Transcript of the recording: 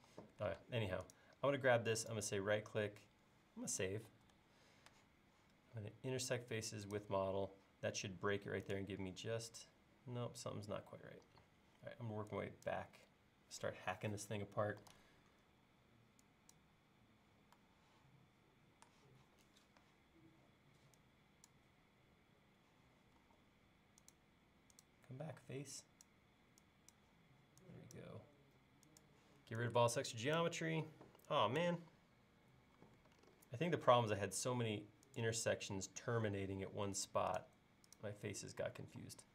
All right, anyhow, I'm gonna grab this, I'm gonna say right click, I'm gonna save. I'm gonna intersect faces with model. That should break it right there and give me just, nope, something's not quite right. All right, I'm gonna work my way back, start hacking this thing apart. Come back, face. There we go. Get rid of all this extra geometry. Oh man. I think the problem is I had so many intersections terminating at one spot. My faces got confused.